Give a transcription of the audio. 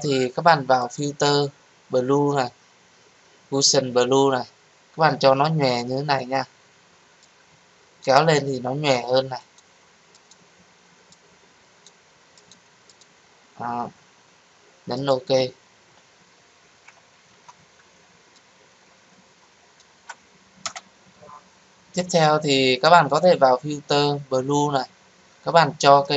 thì các bạn vào filter blue này, Gaussian blue này, các bạn cho nó nhòe như thế này nha, kéo lên thì nó nhòe hơn này. Đó. Nhấn OK. Tiếp theo thì các bạn có thể vào filter blue này, các bạn cho cái